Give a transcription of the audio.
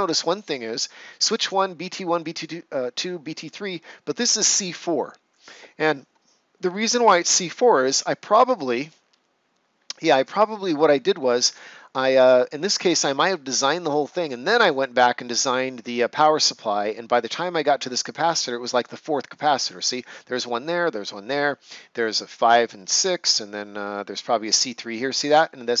notice one thing is switch 1, BT1, BT2, BT3, but this is C4. And the reason why it's C4 is I probably what I did was in this case, I might have designed the whole thing, and then I went back and designed the power supply, and by the time I got to this capacitor, it was like the 4th capacitor. See, there's one there, there's one there, there's a 5 and 6, and then there's probably a C3 here. See that? And then